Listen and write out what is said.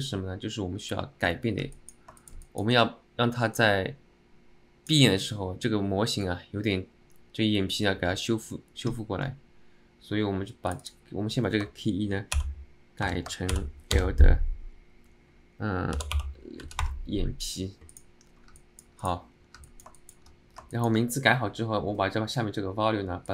什么呢？就是我们需要改变的，我们要让它在闭眼的时候，这个模型啊有点这眼皮啊给它修复过来，所以我们先把这个 key 呢改成 L 的眼皮。好，然后名字改好之后，我把下面这个 value 呢